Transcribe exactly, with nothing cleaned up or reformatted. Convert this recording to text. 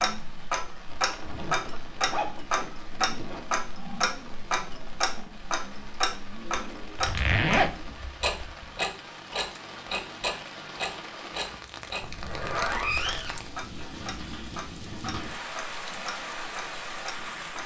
(no speech)